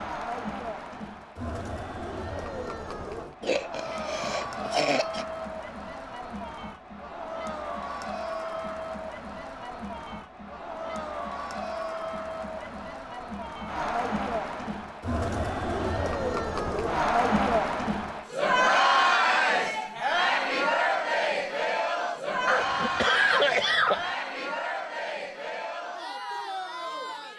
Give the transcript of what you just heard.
(no speech)